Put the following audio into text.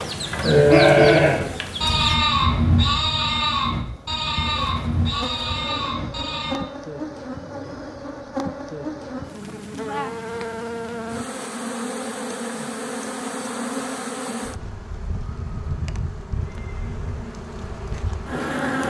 (no speech)